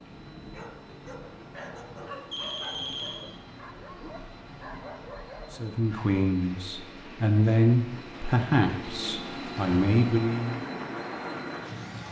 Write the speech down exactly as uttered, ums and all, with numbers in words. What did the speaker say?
Seven queens, and then, perhaps, I may believe